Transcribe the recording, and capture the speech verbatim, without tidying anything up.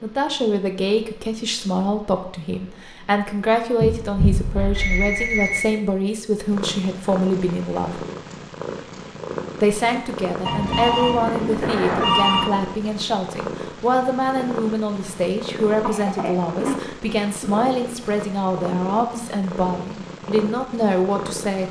Natasha, with a gay, coquettish smile, talked to him, and congratulated on his approaching wedding that same Boris with whom she had formerly been in love. They sang together, and everyone in the theatre began clapping and shouting, while the man and woman on the stage, who represented the lovers, began smiling, spreading out their arms and bowing. They did not know what to say